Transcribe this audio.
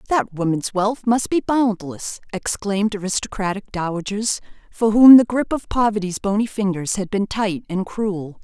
"That woman's wealth must be boundless," exclaimed aristocratic dowagers, for whom the grip of poverty's bony fingers had been tight and cruel.